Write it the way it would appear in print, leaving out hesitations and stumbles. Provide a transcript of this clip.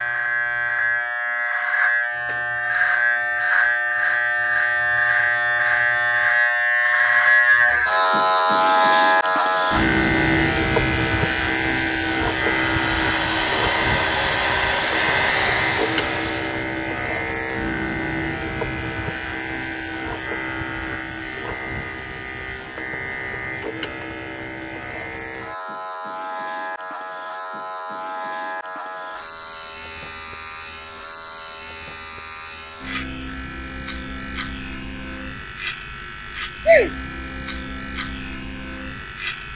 (no speech)